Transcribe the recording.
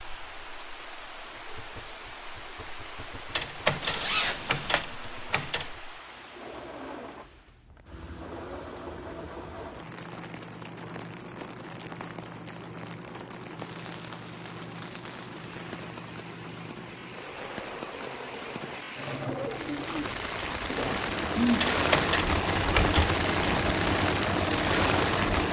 (no speech)